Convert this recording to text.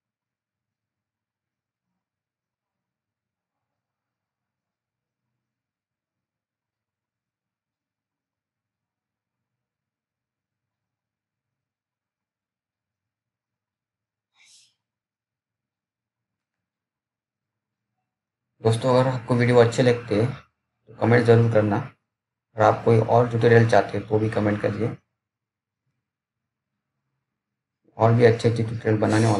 दोस्तों, अगर आपको वीडियो अच्छे लगते हैं तो कमेंट ज़रूर करना, और आप कोई और ट्यूटोरियल चाहते हैं तो भी कमेंट करिए, और भी अच्छे ट्यूटोरियल बनाने वाला